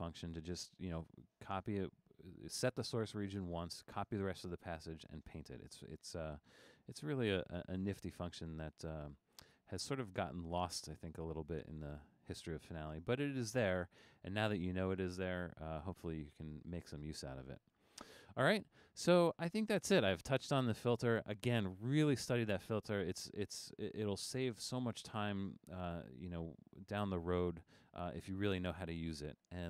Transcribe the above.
function to just, copy it, set the source region once, copy the rest of the passage, and paint it. It's really a nifty function that has sort of gotten lost, I think, a little bit in the history of Finale, but it is there, and now that you know it is there, hopefully you can make some use out of it. All right, so I think that's it. I've touched on the filter. Again, really study that filter. It'll save so much time, down the road if you really know how to use it. And